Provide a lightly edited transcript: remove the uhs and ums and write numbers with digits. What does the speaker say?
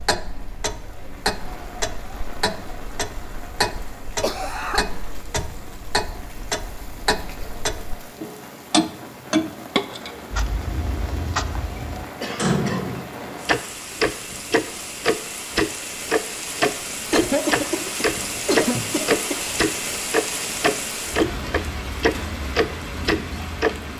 (no speech)